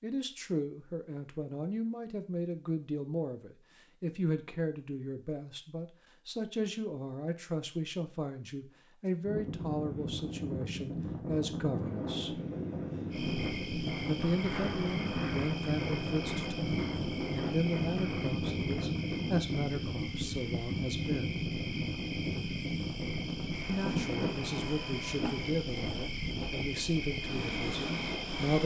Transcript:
"It is true," her aunt went on, "you might have made a good deal more of it, if you had cared to do your best; but, such as you are, I trust we shall find you a very tolerable situation as governess." At the end of that room again Framley Fritz to talk, and then the Manor Cross was as Manor Cross so long has been. Naturally Mrs. Woodward should forgive Annetta and receive into her bosom, now that